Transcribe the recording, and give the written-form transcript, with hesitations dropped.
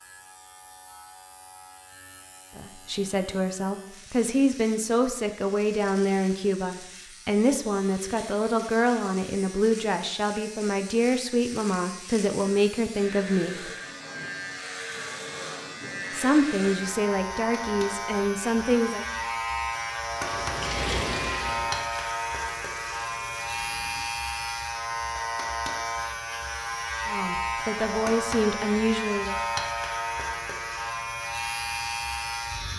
she said to herself, "'cause he's been so sick away down there in Cuba. And this one that's got the little girl on it in the blue dress shall be for my dear sweet mamma, 'cause it will make her think of me." Some things you say like darkies, and some things like... But the voice seemed unusually...